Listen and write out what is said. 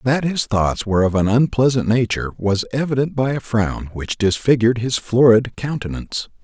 That his thoughts were of an unpleasant nature was evident by a frown which disfigured his florid countenance.